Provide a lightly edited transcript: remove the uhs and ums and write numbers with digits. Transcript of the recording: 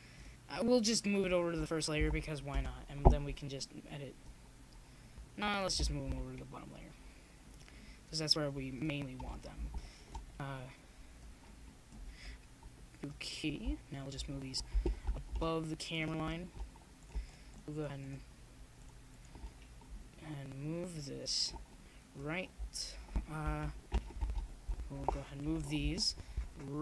We'll just move it over to the first layer because why not? And then we can just edit. No, let's just move them over to the bottom layer. Because that's where we mainly want them. Okay, now we'll just move these above the camera line. We'll go ahead and move this right. We'll go ahead and move these